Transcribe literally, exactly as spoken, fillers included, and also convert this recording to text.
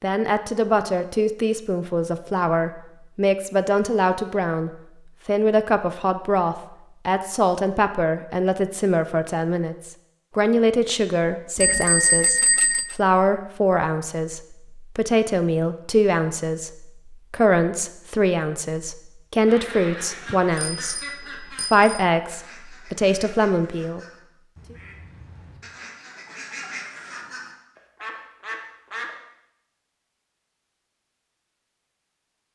Then add to the butter two teaspoonfuls of flour. Mix but don't allow to brown. Thin with a cup of hot broth. Add salt and pepper and let it simmer for ten minutes. Granulated sugar, six ounces. Flour, four ounces. Potato meal, two ounces. Currants, three ounces. Candied fruits, one ounce. five eggs. A taste of lemon peel.